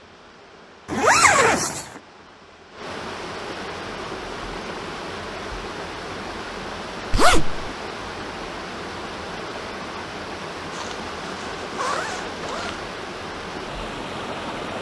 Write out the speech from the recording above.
(no speech)